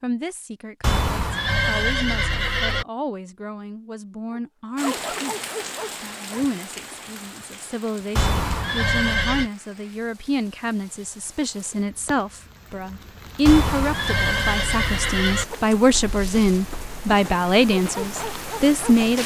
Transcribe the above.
From this secret complex, always muzzled but always growing, was born Armed Peace, that ruinous experience of civilization, which in the harness of the European cabinets is suspicious in itself, bruh. Incorruptible by sacristans, by worshippers in, by ballet dancers, this made a